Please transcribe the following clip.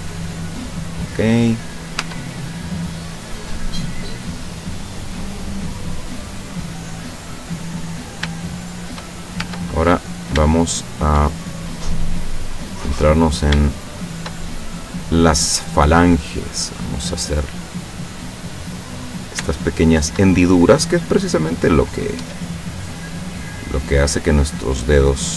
Ok. Ahora vamos a centrarnos en las falanges. Vamos a hacer estas pequeñas hendiduras, que es precisamente lo que hace que nuestros dedos